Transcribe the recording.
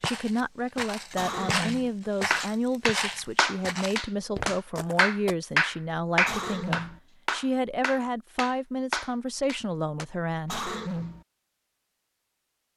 She could not recollect that on any of those annual visits which she had made to Mistletoe for more years than she now liked to think of, she had ever had 5 minutes' conversation alone with her aunt.